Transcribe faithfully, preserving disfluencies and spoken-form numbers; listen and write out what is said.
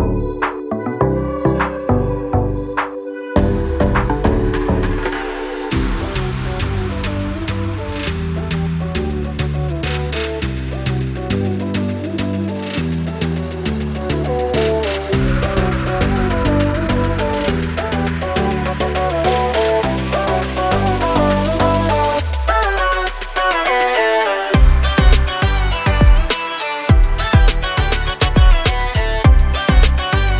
(no speech)